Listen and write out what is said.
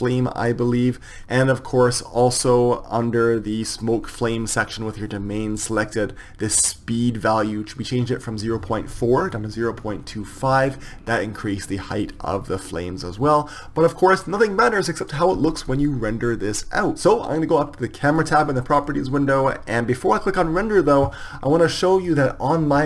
flame, I believe, and of course also under the smoke flame section with your domain selected, this speed value, we changed it from 0.4 down to 0.25. That increased the height of the flames as well, but of course nothing matters except how it looks when you render this out. So I'm going to go up to the camera tab in the properties window, and before I click on render though, I want to show you that on my